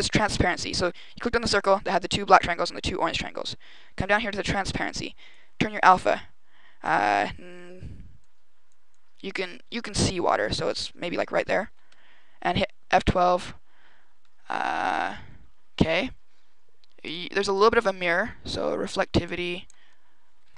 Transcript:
is transparency. So you clicked on the circle that had the 2 black triangles and the 2 orange triangles. Come down here to the transparency. Turn your alpha. You can see water, so it's maybe like right there. And hit F12. Okay. There's a little bit of a mirror, so reflectivity.